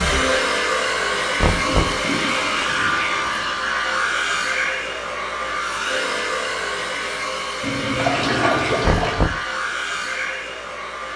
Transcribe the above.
(no speech)